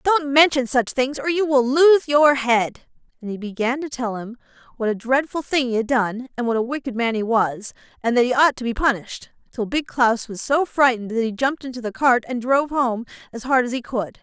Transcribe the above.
Don't mention such things, or you will lose your head." And he began to tell him what a dreadful thing he had done, and what a wicked man he was, and that he ought to be punished, till Big Klaus was so frightened that he jumped into the cart and drove home as hard as he could.